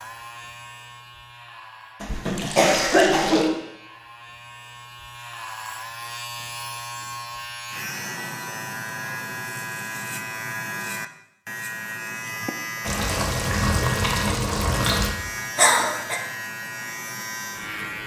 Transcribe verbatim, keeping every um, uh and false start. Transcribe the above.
(no speech)